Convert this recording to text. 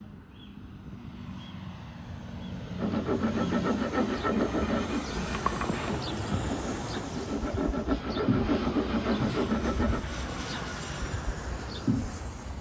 (no speech)